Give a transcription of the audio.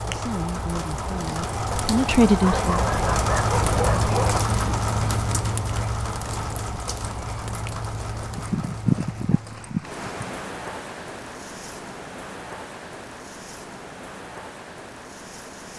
Penetrated into